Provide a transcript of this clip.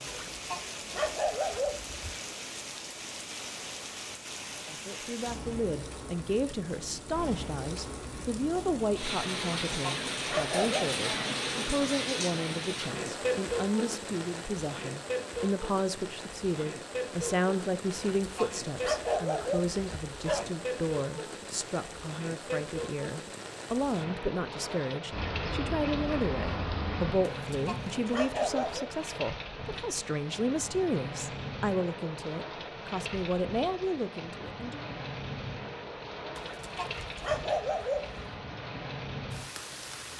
Threw back the lid and gave to her astonished eyes the view of a white cotton cockatoo, buckle-shouldered, reposing at one end of the chest, in undisputed possession, in the pause which succeeded, a sound like receding footsteps and the closing of a distant door struck on her affrighted ear. Alarmed, but not discouraged, she tried it another way. The bolt flew, and she believed herself successful. But how strangely mysterious! I will look into it. Cost me what it may, I will look into it.